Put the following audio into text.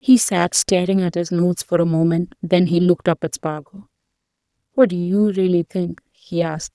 He sat staring at his notes for a moment, then he looked up at Spargo. "What do you really think?" he asked.